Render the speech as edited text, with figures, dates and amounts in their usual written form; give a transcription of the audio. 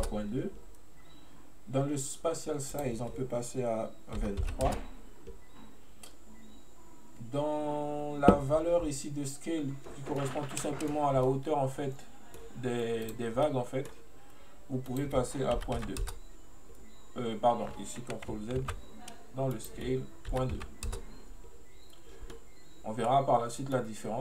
3.2. Dans le spatial size, on peut passer à 23. Dans la valeur ici de scale, qui correspond tout simplement à la hauteur en fait des vagues en fait, vous pouvez passer à 0.2. Pardon, ici CTRL Z dans le scale 0.2. On verra par la suite la différence.